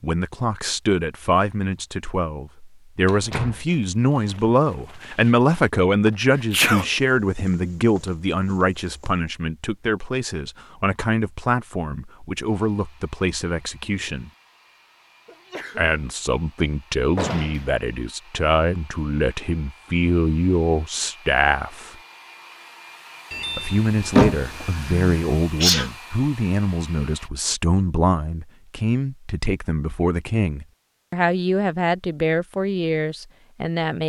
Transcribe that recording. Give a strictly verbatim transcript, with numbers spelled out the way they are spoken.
When the clock stood at five minutes to twelve, there was a confused noise below, and Malefico and the judges who shared with him the guilt of the unrighteous punishment took their places on a kind of platform which overlooked the place of execution. "And something tells me that it is time to let him feel your staff." A few minutes later, a very old woman, who the animals noticed was stone blind, came to take them before the king. "How you have had to bear for years, and that may